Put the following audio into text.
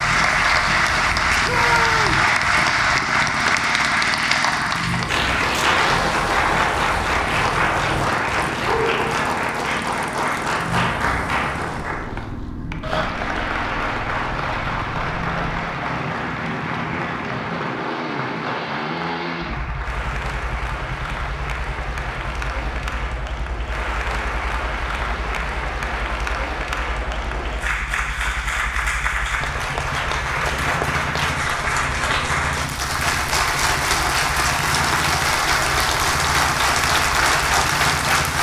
(no speech)